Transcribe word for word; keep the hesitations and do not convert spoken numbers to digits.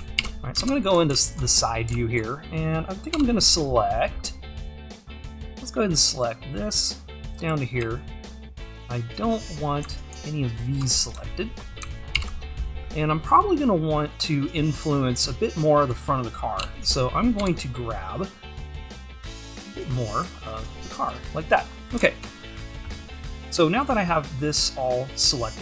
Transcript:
All right, so I'm going to go into the side view here, and I think I'm going to select, let's go ahead and select this down to here. I don't want any of these selected. And I'm probably going to want to influence a bit more of the front of the car. So I'm going to grab a bit more of the car, like that. Okay. So now that I have this all selected,